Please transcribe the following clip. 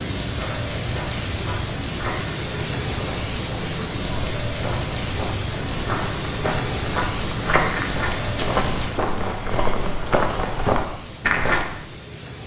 (no speech)